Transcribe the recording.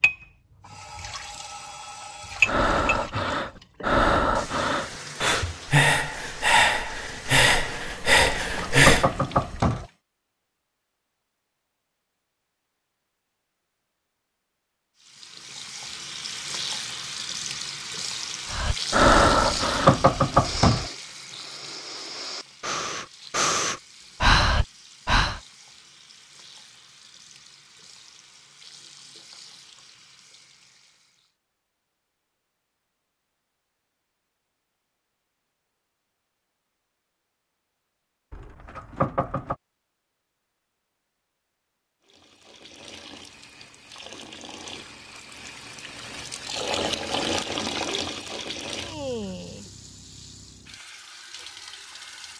(no speech)